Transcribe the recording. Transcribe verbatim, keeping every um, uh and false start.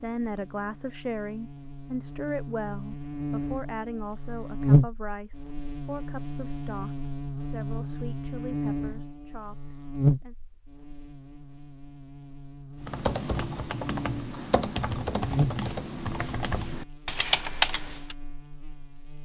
Then add a glass of sherry and stir it well before adding also a cup of rice, four cups of stock, several sweet chili peppers chopped, and